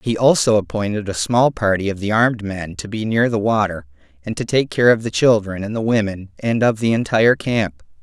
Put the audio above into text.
He also appointed a small party of the armed men to be near the water, and to take care of the children and the women and of the entire camp.